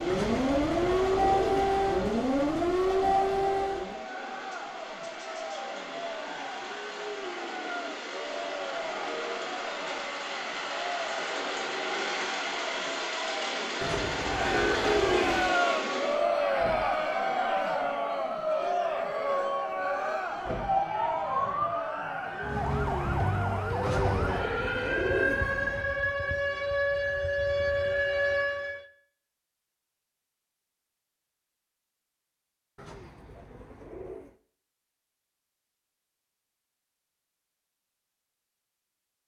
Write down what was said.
(no speech)